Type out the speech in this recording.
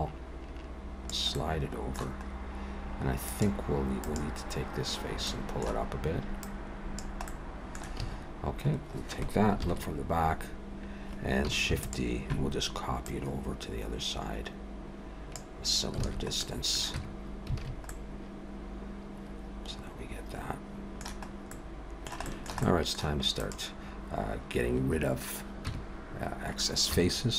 slide it over. And I think we'll need to take this face and pull it up a bit. Okay, we'll take that, look from the back, and Shift D, and we'll just copy it over to the other side. A similar distance. So that we get that. Alright, it's time to start getting rid of excess faces.